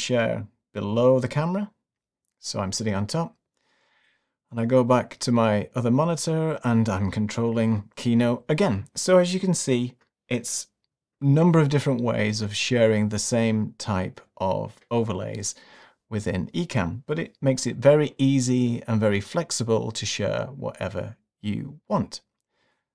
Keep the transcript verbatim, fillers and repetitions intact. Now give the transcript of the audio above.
chair below the camera. So I'm sitting on top. And I go back to my other monitor and I'm controlling Keynote again. So as you can see, it's a number of different ways of sharing the same type of overlays within Ecamm, but it makes it very easy and very flexible to share whatever you want.